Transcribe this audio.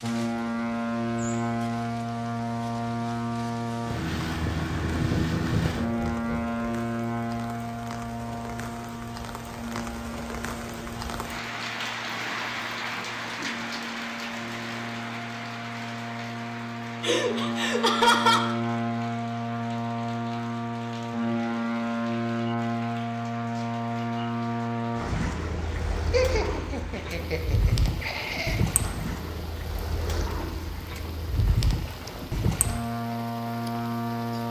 (no speech)